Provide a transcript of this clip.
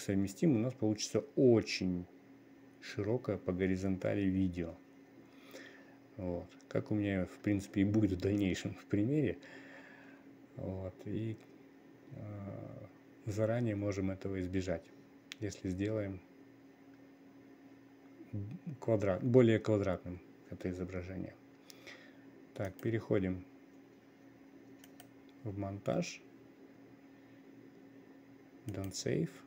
совместим, у нас получится очень широкое по горизонтали видео. Вот. Как у меня, в принципе, и будет в дальнейшем в примере. Вот. И заранее можем этого избежать, если сделаем более квадратным это изображение. Так, переходим в монтаж. Don't save.